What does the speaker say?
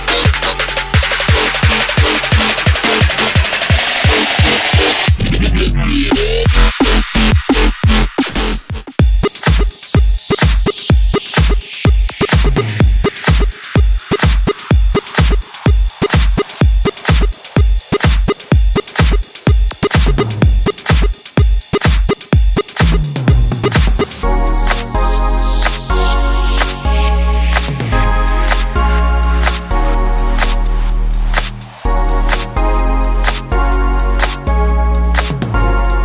(no speech)